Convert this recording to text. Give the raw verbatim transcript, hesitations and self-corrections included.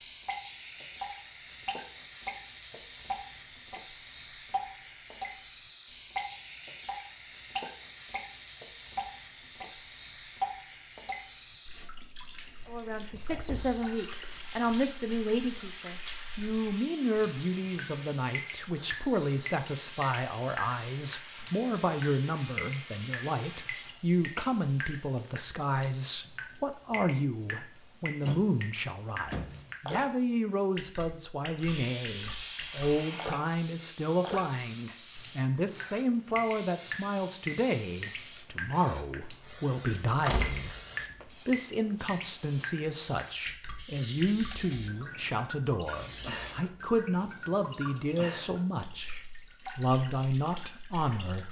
Around for six or seven weeks, and I'll miss the new lady teacher. You mean your beauties of the night, which poorly satisfy our eyes, more by your number than your light. You common people of the skies, what are you when the moon shall rise? Gather ye rosebuds while ye may, old time is still a-flying, and this same flower that smiles today, tomorrow will be dying. This inconstancy is such, as you too shalt adore. I could not love thee, dear, so much, loved I not honor